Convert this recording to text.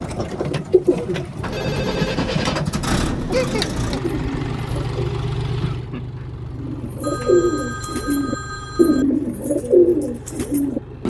(no speech)